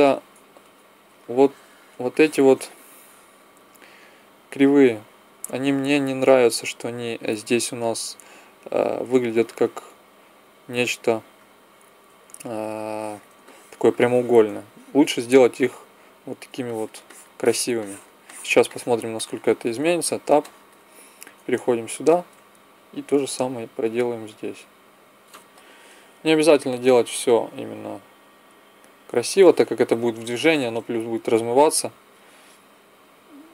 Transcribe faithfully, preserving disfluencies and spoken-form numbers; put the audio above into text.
вот, вот эти вот кривые, они мне не нравятся, что они здесь у нас э, выглядят как нечто э, такое прямоугольное. Лучше сделать их вот такими вот красивыми. Сейчас посмотрим, насколько это изменится. Тап. Переходим сюда. И то же самое проделаем здесь. Не обязательно делать все именно красиво, так как это будет в движении, оно плюс будет размываться.